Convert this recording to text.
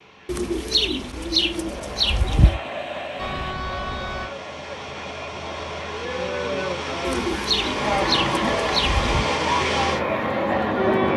(no speech)